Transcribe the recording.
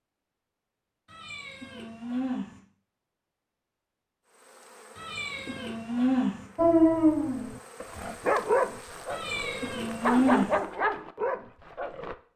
(no speech)